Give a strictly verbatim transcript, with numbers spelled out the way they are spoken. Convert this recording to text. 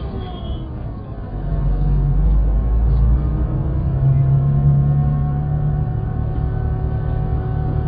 (no speech)